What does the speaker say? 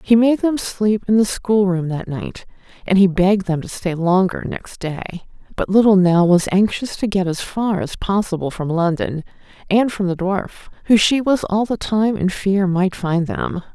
He made them sleep in the schoolroom that night, and he begged them to stay longer next day. But little Nell was anxious to get as far as possible from London, and from the dwarf, who she was all the time in fear might find them.